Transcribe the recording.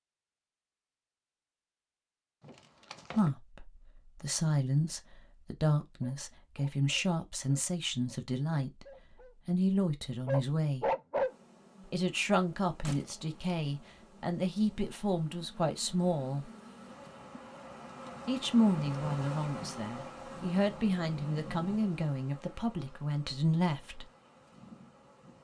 Up, the silence, the darkness gave him sharp sensations of delight, and he loitered on his way. It had shrunk up in its decay, and the heap it formed was quite small. Each morning while Laurent was there, he heard behind him the coming and going of the public who entered and left.